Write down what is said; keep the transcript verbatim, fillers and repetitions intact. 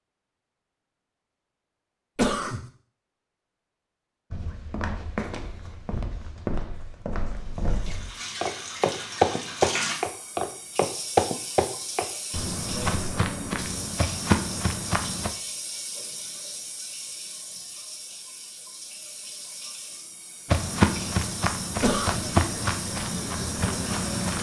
(no speech)